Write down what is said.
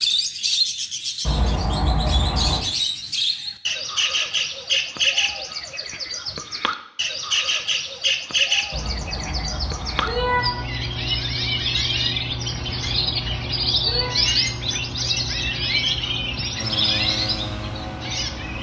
(no speech)